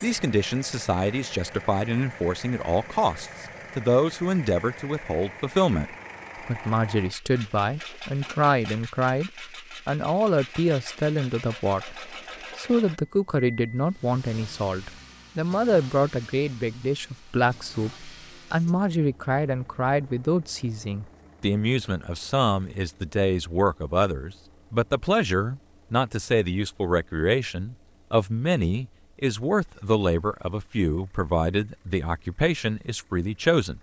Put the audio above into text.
These conditions society is justified in enforcing at all costs to those who endeavor to withhold fulfillment. But Marjorie stood by and cried, and all her tears fell into the pot, so that the cookery did not want any salt. The mother brought a great big dish of black soup, and Marjorie cried and cried without ceasing. The amusement of some is the day's work of others, but the pleasure, not to say the useful recreation, of many is worth the labor of a few, provided the occupation is freely chosen.